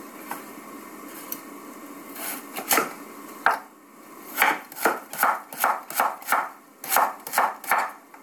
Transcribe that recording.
(no speech)